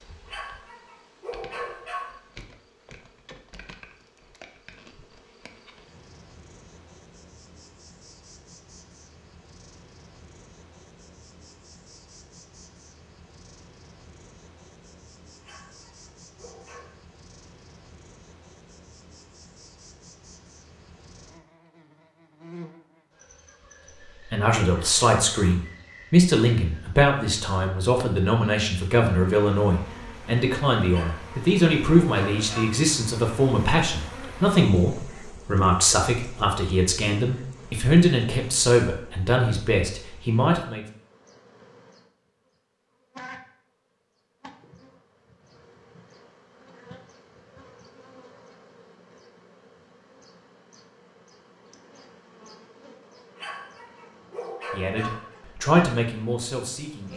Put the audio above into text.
An uttered slight scream. Mr. Lincoln, about this time, was offered the nomination for governor of Illinois, and declined the honour. "But these only prove, my liege, the existence of a former passion, nothing more," remarked Suffolk after he had scanned them. "If Herndon had kept sober and done his best, he might have made..." he added, "tried to make him more self-seeking